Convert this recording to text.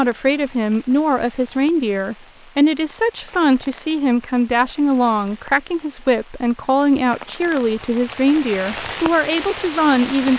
not afraid of him nor of his reindeer, and it is such fun to see him come dashing along, cracking his whip and calling out cheerily to his reindeer, who are able to run even